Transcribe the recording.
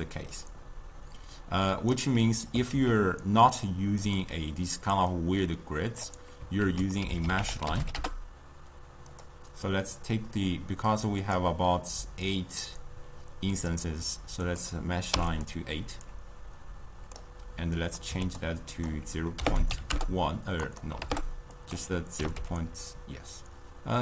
the case. Which means if you're not using this kind of weird grids, you're using a mesh line. So let's take because we have about 8 instances, so let's mesh line to 8, and let's change that to 0.1, no, just that 0. Yes.